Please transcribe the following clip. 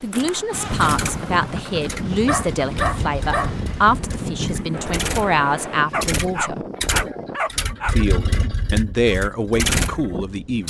The glutinous parts about the head lose their delicate flavour after the fish has been 24 hours out of the water. Peel, and there await the cool of the evening.